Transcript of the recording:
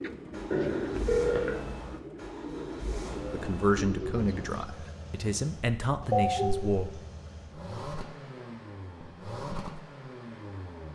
The conversion to Koenig drive. And taught the nation's war.